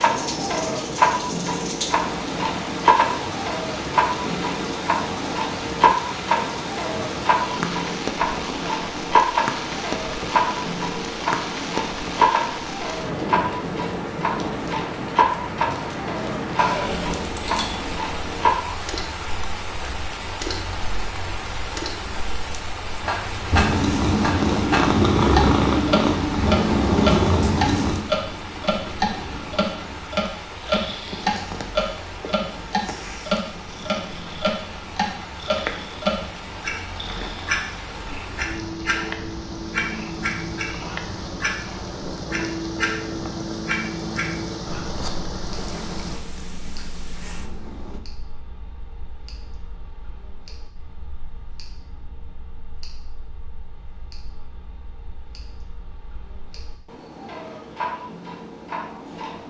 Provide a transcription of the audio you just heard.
(no speech)